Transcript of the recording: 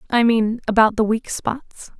I mean, about the weak spots.